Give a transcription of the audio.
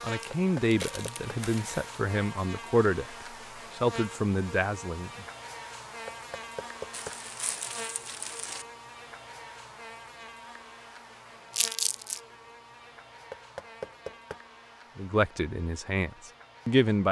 on a cane daybed that had been set for him on the quarterdeck, sheltered from the dazzling air. Neglected in his hands, given by